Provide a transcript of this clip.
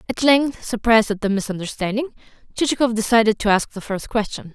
At length, surprised at the misunderstanding, Chichikov decided to ask the first question.